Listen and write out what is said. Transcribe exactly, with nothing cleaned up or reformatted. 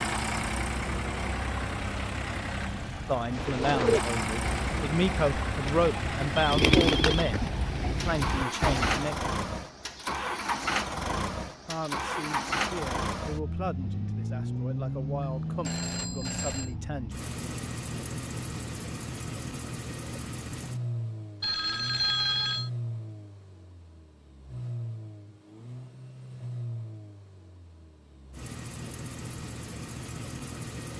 line for the lounge with Miko had roped and bound all of the men, flanked and chained connected with her. Khan seemed to fear they will plunge into this asteroid like a wild comet that had gone suddenly tangent.